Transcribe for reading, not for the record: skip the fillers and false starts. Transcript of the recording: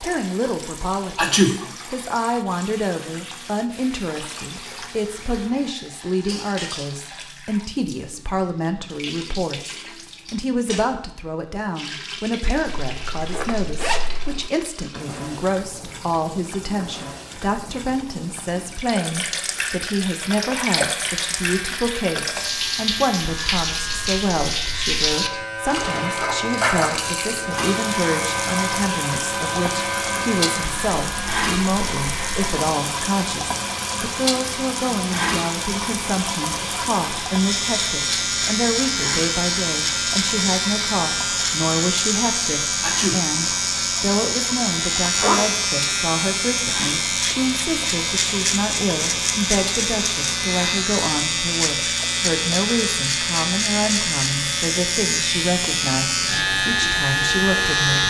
caring little for politics. Achoo! His eye wandered over, uninterested, its pugnacious leading articles and tedious parliamentary reports, and he was about to throw it down when a paragraph caught his notice, which instantly engrossed all his attention. Dr. Benton says plain that he has never had such a beautiful case, and one that promised so well, she wrote. Sometimes she had felt that this had even verged on a tenderness of which he was himself remotely, if at all, conscious. The girls who are going into galloping consumption coughed and was hectic, and they're weaker day by day, and she had no cough, nor was she hectic, and, though it was known that Dr. Redcliffe saw her frequently, she insisted that she was not ill, and begged the Duchess to let her go on with her work. Heard no reason, common or uncommon, for the things she recognized each time she looked at her.